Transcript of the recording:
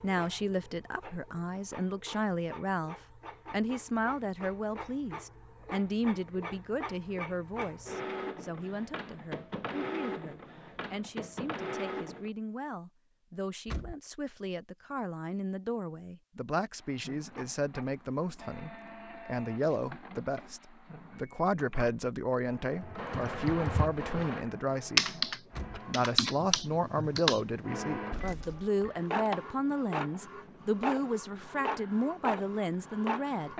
Now she lifted up her eyes and looked shyly at Ralph, and he smiled at her well pleased, and deemed it would be good to hear her voice. So he went up to her and greeted her, and she seemed to take his greeting well, though she glanced swiftly at the carline in the doorway. The black species is said to make the most honey, and the yellow the best. The quadrupeds of the Oriente are few and far between in the dry season. Not a sloth nor armadillo did we see. Of the blue and red upon the lens, the blue was refracted more by the lens than the red,